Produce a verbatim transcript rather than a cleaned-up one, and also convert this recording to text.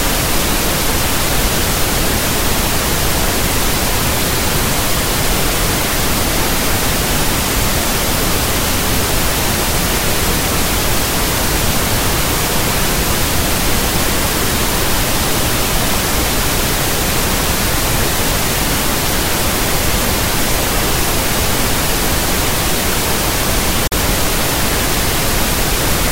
(no speech)